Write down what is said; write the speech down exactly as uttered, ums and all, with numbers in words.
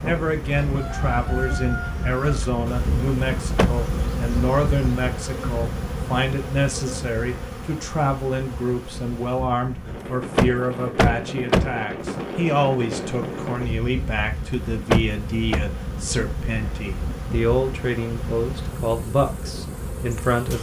Never again would travelers in Arizona, New Mexico, and northern Mexico find it necessary to travel in groups and well-armed for fear of Apache attacks. He always took Corneli back to the Via Dea Serpenti, the old trading post called Bucks, in front of